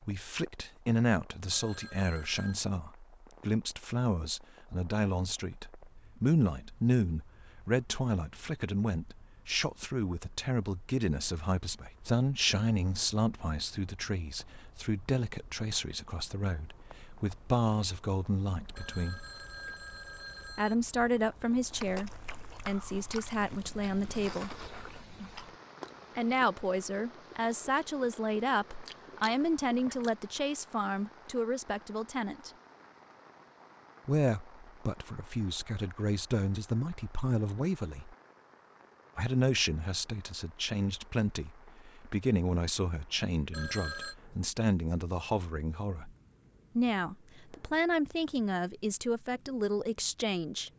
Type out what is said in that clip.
We flicked in and out of the salty air of Changsha, glimpsed flowers and a Dailon street. Moonlight, noon, red twilight flickered and went, shot through with the terrible giddiness of hyperspace. Sun shining slantwise through the trees, through delicate traceries across the road, with bars of golden light between. Adam started up from his chair and seized his hat which lay on the table. And now, Poyser, as Satchel is laid up, I am intending to let the Chase farm to a respectable tenant. Where, but for a few scattered grey stones, is the mighty pile of Waverley? I had a notion her status had changed plenty, beginning when I saw her chained and drugged and standing under the hovering horror. Now, the plan I'm thinking of is to effect a little exchange.